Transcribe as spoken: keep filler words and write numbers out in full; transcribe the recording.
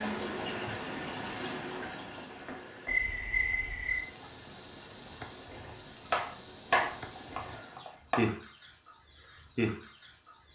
Ih, ih.